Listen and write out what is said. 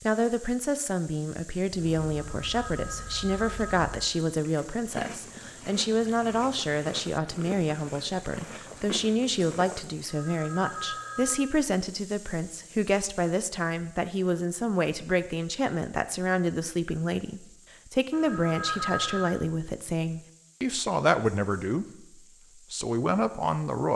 Now though the Princess Sunbeam appeared to be only a poor shepherdess, she never forgot that she was a real princess, and she was not at all sure that she ought to marry a humble shepherd, though she knew she would like to do so very much. This he presented to the prince, who guessed by this time that he was in some way to break the enchantment that surrounded the sleeping lady. Taking the branch, he touched her lightly with it, saying, "You saw that would never do." So we went up on the roof